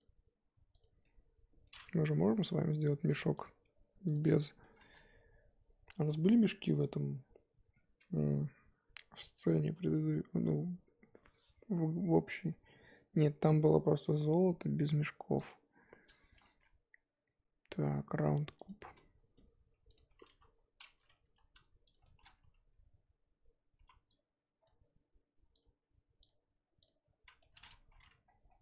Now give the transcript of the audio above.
Мы же можем с вами сделать мешок без... У нас были мешки в этом сцене предыдущей, ну, в общей? Нет, там было просто золото без мешков. Так, раунд куб.